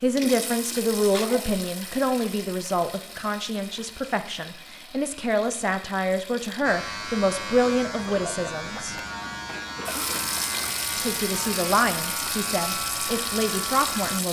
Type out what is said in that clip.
His indifference to the rule of opinion could only be the result of conscientious perfection, and his careless satires were to her the most brilliant of witticisms. "Take you to see the lions," he said. "If Lady Throckmorton will